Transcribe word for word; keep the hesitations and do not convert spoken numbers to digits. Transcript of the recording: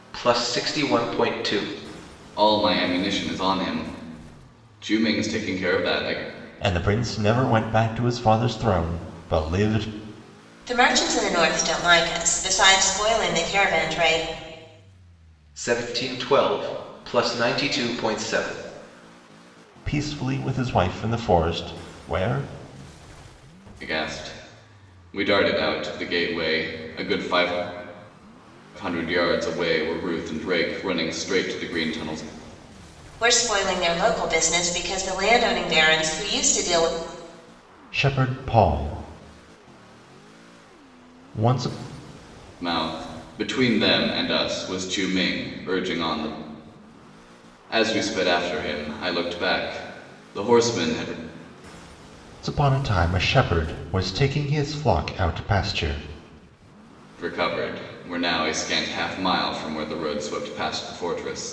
Plus sixty-one point two. All my ammunition is on him. Zhu-Ming's taking care of that. And the prince never went back to his father's throne, but lived... The merchants in the north don't like us, besides spoiling the caravan trade. seventeen twelve, plus ninety-two point seven. Peacefully with his wife in the forest, where? I gasped. We darted out to the gateway, a good five hundred yards away were Ruth and Drake running straight to the green tunnels. We're spoiling their local business because the landowning barons who used to deal with... Shepherd Paul. Once a... Mouth. Between them and us was Zhu-Ming, urging on them. As we sped after him, I looked back. The horsemen had... Once upon a time, a shepherd was taking his flock out to pasture. Recovered. We're now a scant half mile from where the road swept past the fortress.